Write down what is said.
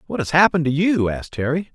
"What has happened to you?" asked Terry.